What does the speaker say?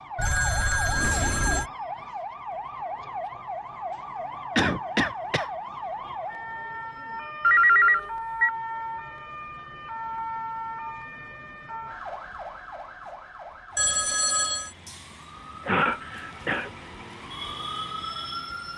(no speech)